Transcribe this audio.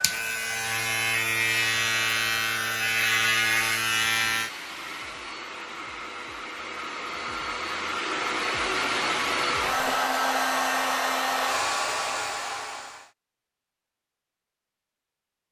(no speech)